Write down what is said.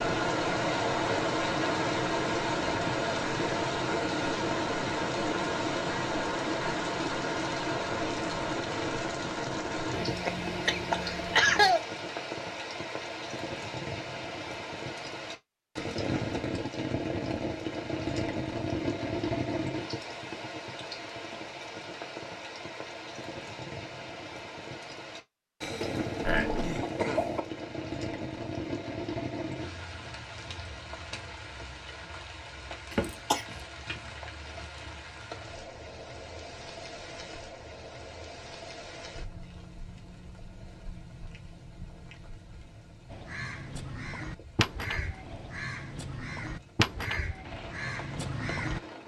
(no speech)